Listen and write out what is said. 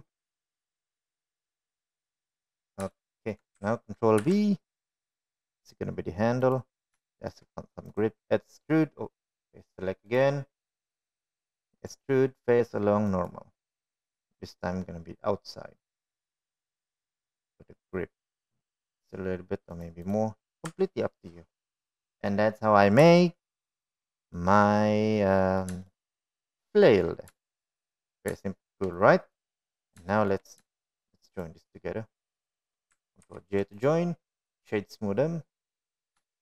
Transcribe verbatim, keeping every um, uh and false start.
Okay, now Control V. It's going to be the handle. That's some grid. Extrude. Oh, okay, select again. Extrude face along normal. This time going to be outside. For the grip. It's a little bit or maybe more. Completely up to you. And that's how I make my um, flail. Very simple tool, right? Now let's let's join this together. Control J to join. Shade smooth them.